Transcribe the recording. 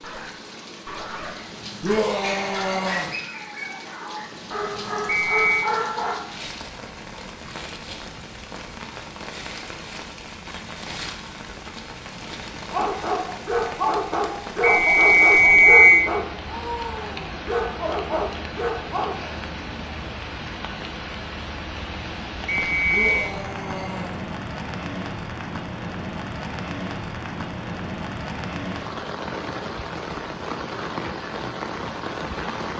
(no speech)